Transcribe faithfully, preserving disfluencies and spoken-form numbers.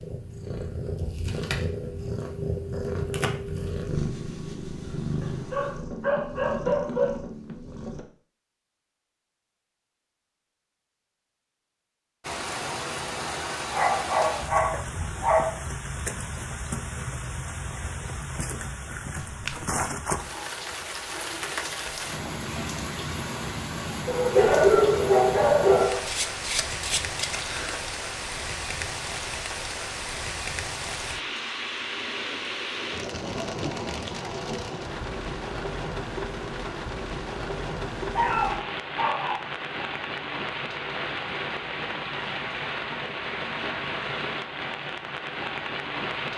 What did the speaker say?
(no speech)